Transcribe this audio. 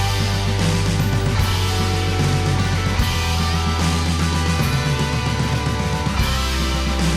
(no speech)